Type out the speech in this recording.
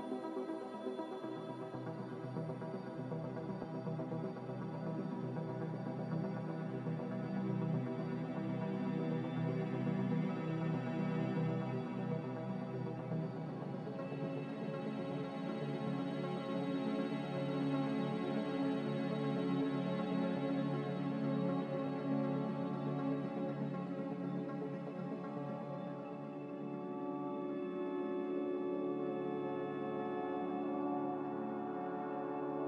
(no speech)